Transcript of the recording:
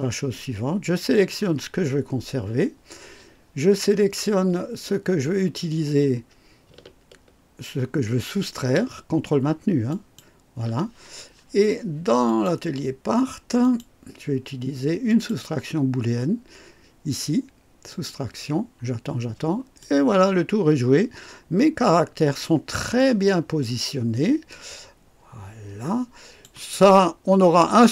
la chose suivante, je sélectionne ce que je veux conserver, je sélectionne ce que je veux utiliser, ce que je veux soustraire, contrôle maintenu, hein, voilà. Et dans l'atelier part, je vais utiliser une soustraction booléenne, ici, soustraction, j'attends, et voilà, le tour est joué. Mes caractères sont très bien positionnés, voilà. Ça, on aura un